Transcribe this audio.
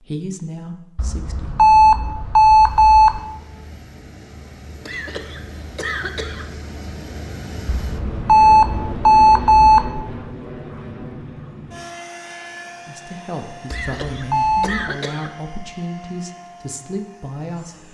He is now 60. Is to help his fellow men who allow opportunities to slip by us